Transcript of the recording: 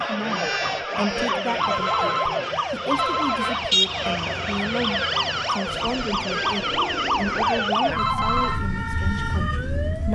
command and take that other ape. He instantly disappeared and left me alone, transformed into an ape, and overwhelmed with sorrow in a strange country.